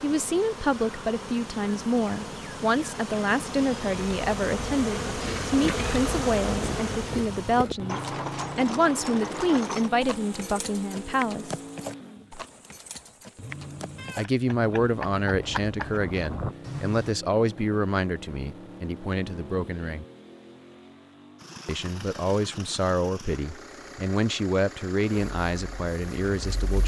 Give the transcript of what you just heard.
He was seen in public but a few times more, once at the last dinner party he ever attended, to meet the Prince of Wales and the King of the Belgians, and once when the Queen invited him to Buckingham Palace. I give you my word of honor it shan't occur again, and let this always be a reminder to me, and he pointed to the broken ring. But always from sorrow or pity, and when she wept, her radiant eyes acquired an irresistible